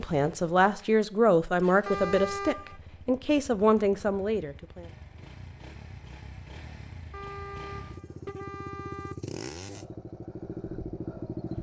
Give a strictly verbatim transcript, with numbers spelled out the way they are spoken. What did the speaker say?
Plants of last year's growth I mark with a bit of stick, in case of wanting some later to plant.